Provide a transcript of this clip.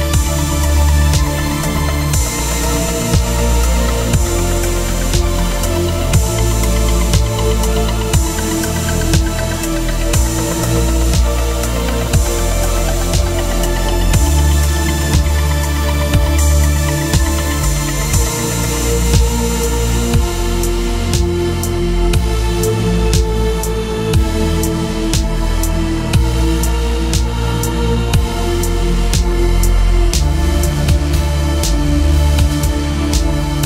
(no speech)